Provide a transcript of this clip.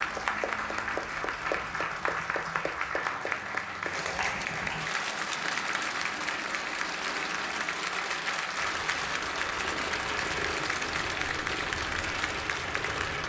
(no speech)